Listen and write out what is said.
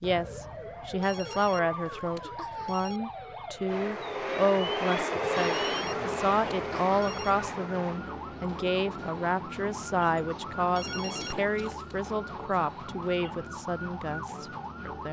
Yes, she has a flower at her throat. 1, 2, oh, blessed sight. He saw it all across the room, and gave a rapturous sigh which caused Miss Perry's frizzled crop to wave with a sudden gust.